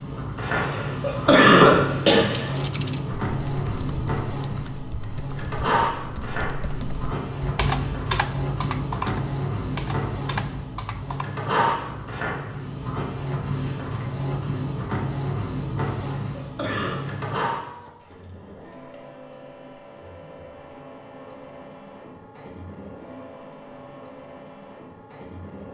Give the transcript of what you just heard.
(no speech)